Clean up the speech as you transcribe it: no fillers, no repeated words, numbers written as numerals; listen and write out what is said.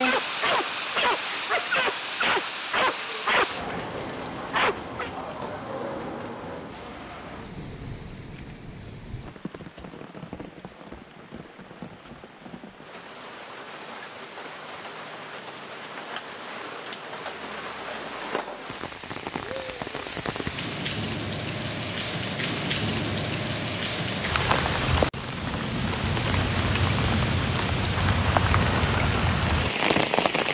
(no speech)